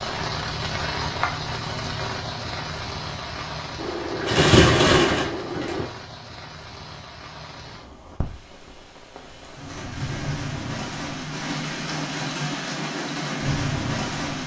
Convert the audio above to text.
(no speech)